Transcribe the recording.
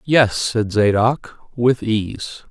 "Yes," said Zadok, with ease.